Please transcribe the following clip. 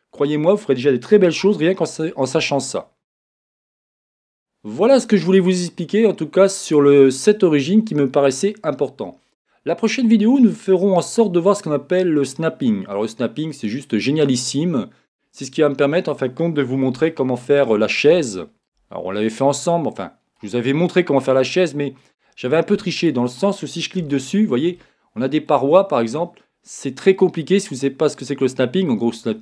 Croyez-moi, vous ferez déjà des très belles choses rien qu'en sachant ça. Voilà ce que je voulais vous expliquer, en tout cas sur le set origine qui me paraissait important. La prochaine vidéo, nous ferons en sorte de voir ce qu'on appelle le snapping. Alors le snapping, c'est juste génialissime. C'est ce qui va me permettre en fin de compte de vous montrer comment faire la chaise. Alors on l'avait fait ensemble, enfin, je vous avais montré comment faire la chaise, mais j'avais un peu triché dans le sens où si je clique dessus, vous voyez, on a des parois par exemple. C'est très compliqué si vous ne savez pas ce que c'est que le snapping. En gros,